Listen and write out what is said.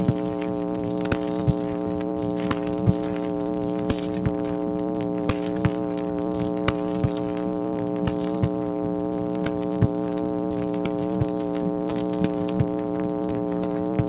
(no speech)